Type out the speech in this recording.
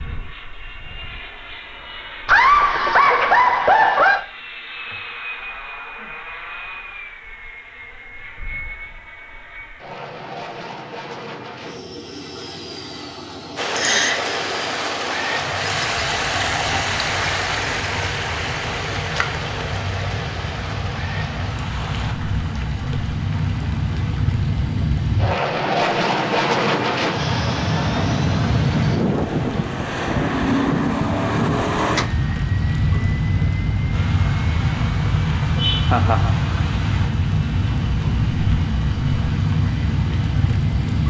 (no speech)